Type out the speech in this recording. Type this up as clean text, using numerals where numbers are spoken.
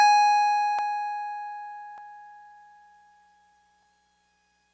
(no speech)